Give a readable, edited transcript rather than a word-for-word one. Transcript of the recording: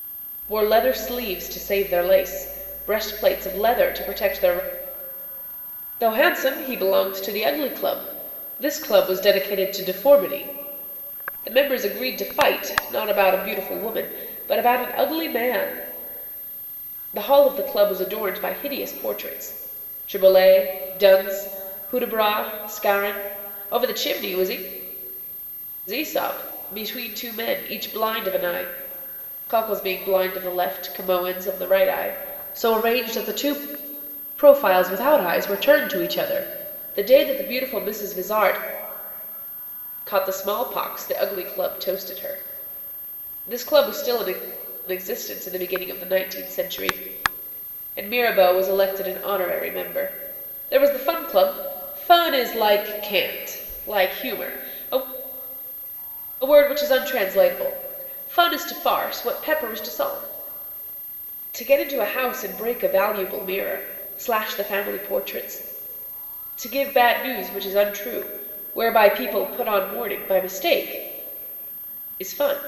wore leather sleeves to save their lace, breastplates of leather to protect their... Though handsome, he belonged to the ugly club. This club was dedicated to deformity. The members agreed to fight, not about a beautiful woman, but about an ugly man. The hall of the club was adorned by hideous portraits. Triboulet, Duns, Hudibras, Scarron. Over the chimney was Aesop, between two men, each blind of an eye. Cockles being blind of the left, Camoens of the right eye, so arranged that the two profiles without eyes were turned to each other. The day that the beautiful Mrs. Vizard caught the smallpox, the ugly club toasted her. This club was still in existence in the beginning of the 19th century, and Mirabeau was elected an honorary member. There was the Fun Club. Fun is like cant, like humor, a word which is untranslatable. Fun is to farce what pepper is to salt. To get into a house and break a valuable mirror, slash the family portraits. To give bad news which is untrue, whereby people put on mourning by mistake, is fun.